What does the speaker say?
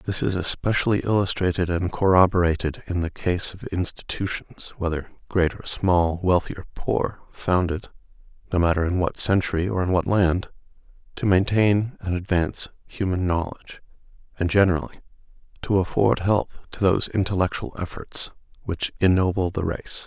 This is especially illustrated and corroborated in the case of institutions, whether great or small, wealthy or poor, founded, no matter in what century or in what land, to maintain and advance human knowledge, and generally, to afford help to those intellectual efforts which ennoble the race.